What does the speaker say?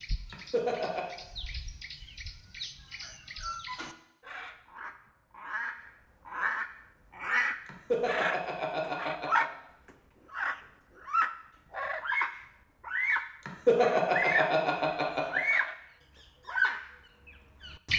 (no speech)